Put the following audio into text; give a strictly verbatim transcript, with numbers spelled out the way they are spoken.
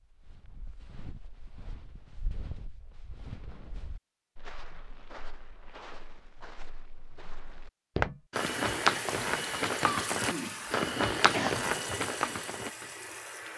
(no speech)